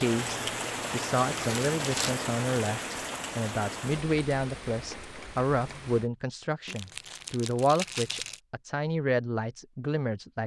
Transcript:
Besides some little distance on our left, and about midway down the cliffs, a rough wooden construction, through the wall of which a tiny red light glimmered like